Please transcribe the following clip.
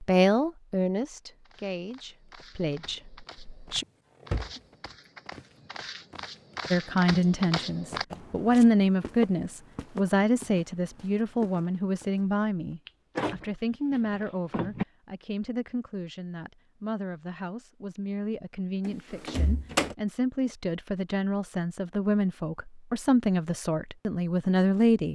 bail, earnest, gage, pledge. Their kind intentions. But what in the name of goodness was I to say to this beautiful woman who was sitting by me? After thinking the matter over, I came to the conclusion that mother of the house was merely a convenient fiction and simply stood for the general sense of the womenfolk, or something of the sort, with another lady.